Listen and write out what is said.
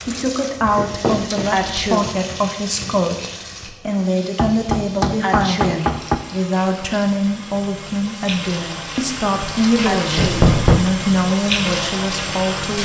He took it out of the left Achoo. Pocket of his coat and laid it on the table behind Achoo. Him without turning or looking at Dina. He stopped in the doorway, not knowing what she was called to